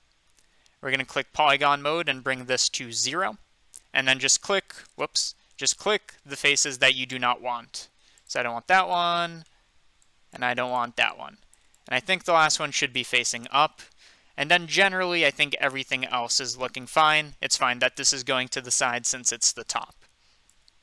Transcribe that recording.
We're going to click polygon mode and bring this to 0. And then just click, just click the faces that you do not want. So I don't want that one, and I don't want that one. And I think the last one should be facing up. And then generally, I think everything else is looking fine. It's fine that this is going to the side since it's the top.